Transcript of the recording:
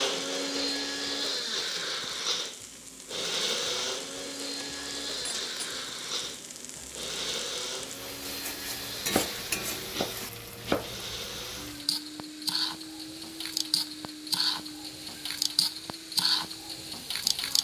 (no speech)